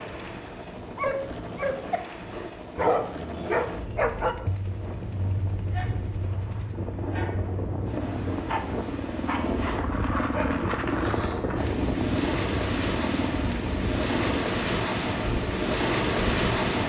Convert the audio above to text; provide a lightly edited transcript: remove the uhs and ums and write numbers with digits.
(no speech)